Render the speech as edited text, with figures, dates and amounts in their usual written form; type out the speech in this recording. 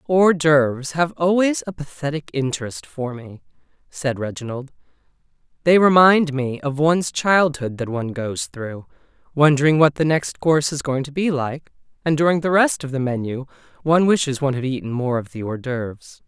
"Hors d'oeuvres have always a pathetic interest for me," said Reginald. "They remind me of one's childhood that one goes through, wondering what the next course is going to be like, and during the rest of the menu, one wishes one had eaten more of the hors d'oeuvres."